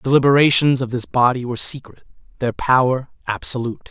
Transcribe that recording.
The liberations of this body were secret, their power absolute.